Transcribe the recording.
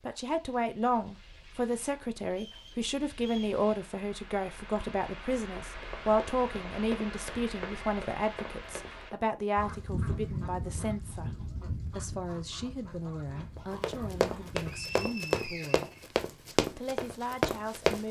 But she had to wait long, for the secretary, who should have given the order for her to go, forgot about the prisoners, while talking and even disputing with one of the advocates about the article forbidden by the censor. As far as she had been aware, Aunt Joanna had been extremely poor. Coletti's large house and